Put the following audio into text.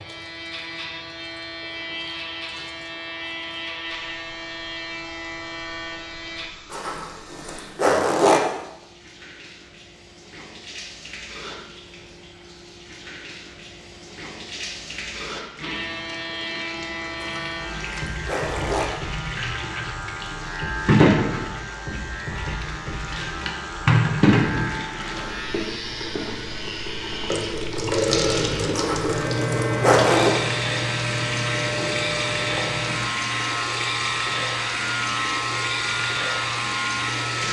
(no speech)